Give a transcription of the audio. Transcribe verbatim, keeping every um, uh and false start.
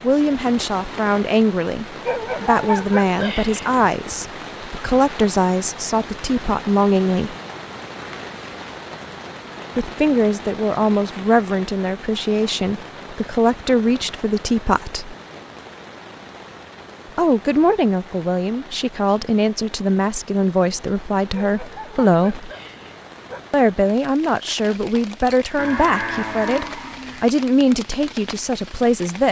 William Henshaw frowned angrily. That was the man, but his eyes, the collector's eyes, sought the teapot longingly. With fingers that were almost reverent in their appreciation, the collector reached for the teapot. "Oh, good morning, Uncle William," she called, in answer to the masculine voice that replied to her, "Hello." "There, Billy, I'm not sure but we'd better turn back," he fretted. "I didn't mean to take you to such a place as this.